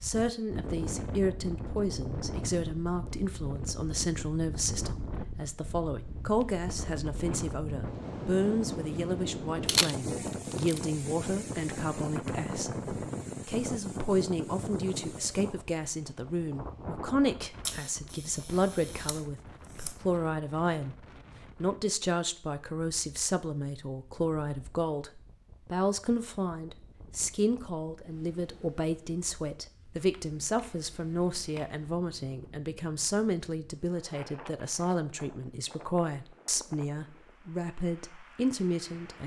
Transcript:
Certain of these irritant poisons exert a marked influence on the central nervous system, as the following. Coal gas has an offensive odour, burns with a yellowish-white flame, yielding water and carbonic acid. Cases of poisoning often due to escape of gas into the room. Meconic acid gives a blood-red colour with chloride of iron, not discharged by corrosive sublimate or chloride of gold. Bowels confined, skin cold and livid or bathed in sweat. The victim suffers from nausea and vomiting and becomes so mentally debilitated that asylum treatment is required. Dyspnea, rapid, intermittent